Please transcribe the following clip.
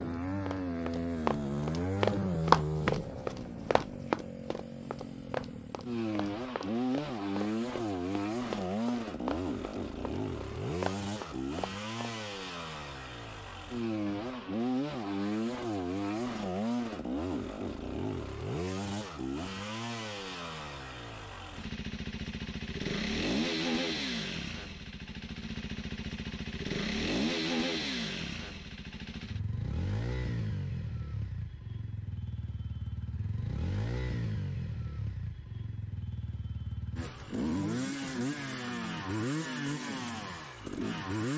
(no speech)